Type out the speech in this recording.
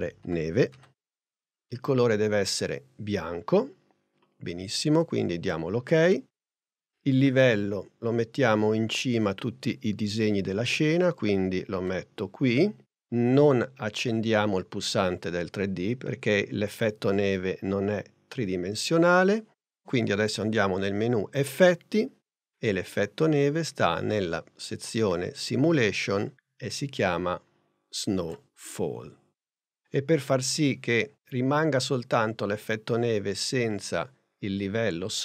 neve, il colore deve essere bianco, benissimo, quindi diamo l'ok. Il livello lo mettiamo in cima a tutti i disegni della scena, quindi lo metto qui. Non accendiamo il pulsante del 3D perché l'effetto neve non è tridimensionale. Quindi adesso andiamo nel menu effetti e l'effetto neve sta nella sezione simulation e si chiama snowfall. E per far sì che rimanga soltanto l'effetto neve senza il livello